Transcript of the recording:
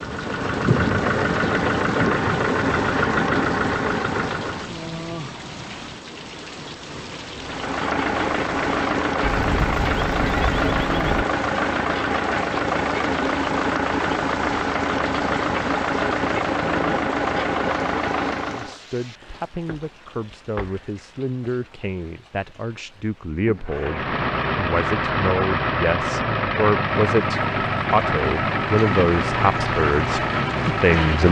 Stood tapping the curbstone with his slender cane. That Archduke Leopold. Was it? No. Yes. Or was it Otto? One of those Habsburgs things.